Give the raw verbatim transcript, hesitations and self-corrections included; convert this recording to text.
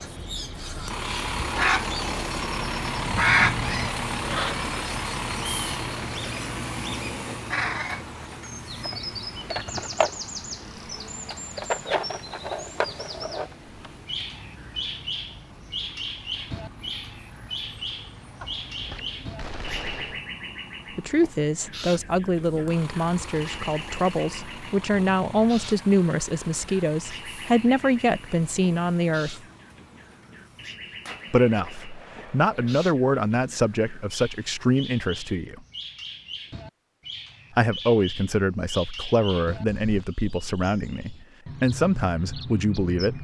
The truth is, those ugly little winged monsters called troubles, which are now almost as numerous as mosquitoes, had never yet been seen on the Earth. But enough. Not another word on that subject of such extreme interest to you. I have always considered myself cleverer than any of the people surrounding me, and sometimes, would you believe it,